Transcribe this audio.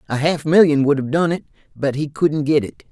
$500,000 would have done it, but he couldn't get it.